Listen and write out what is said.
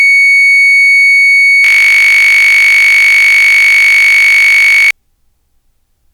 (no speech)